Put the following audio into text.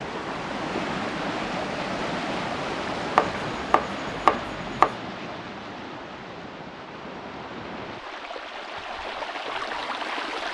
(no speech)